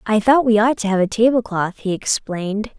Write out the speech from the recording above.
I thought we ought to have a tablecloth, he explained.